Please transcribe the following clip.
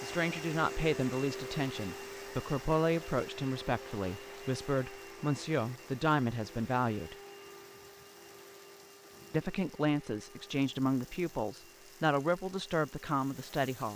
The stranger did not pay them the least attention, but Cropole approached him respectfully, whispered, "Monsieur, the diamond has been valued." Significant glances exchanged among the pupils. Not a ripple disturbed the calm of the study hall.